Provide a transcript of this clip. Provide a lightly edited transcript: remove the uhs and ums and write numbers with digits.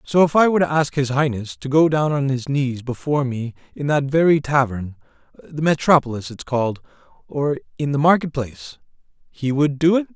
So if I were to ask His Highness to go down on his knees before me in that very tavern, the Metropolis it's called, or in the marketplace, he would do it?